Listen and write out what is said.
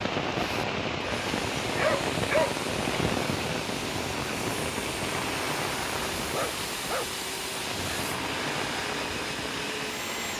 (no speech)